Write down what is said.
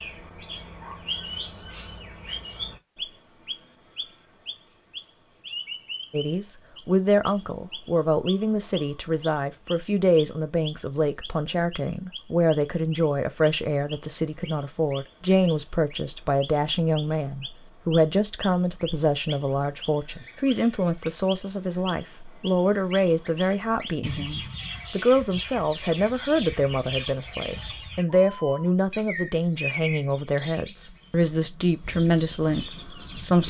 Ladies, with their uncle, were about leaving the city to reside for a few days on the banks of Lake Pontchartrain, where they could enjoy a fresh air that the city could not afford. Jane was purchased by a dashing young man, who had just come into the possession of a large fortune. Trees influenced the sources of his life, lowered or raised the very heartbeat in him. The girls themselves had never heard that their mother had been a slave, and therefore knew nothing of the danger hanging over their heads. There is this deep, tremendous length, some